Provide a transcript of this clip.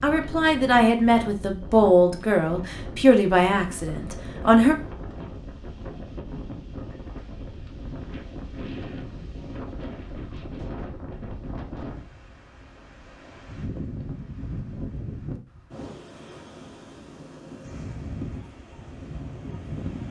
I replied that I had met with the bold girl purely by accident. On her...